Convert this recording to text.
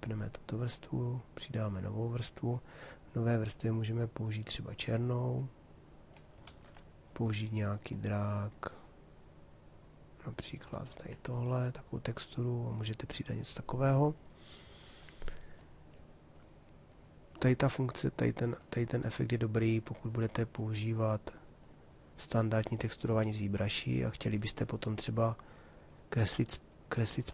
Vypneme tuto vrstvu, přidáme novou vrstvu. V nové vrstvě můžeme použít třeba černou, použít nějaký drák, například tady tohle, takovou texturu, a můžete přidat něco takového. Tady ta funkce, tady ten efekt je dobrý, pokud budete používat standardní texturování v ZBrushi a chtěli byste potom třeba kreslit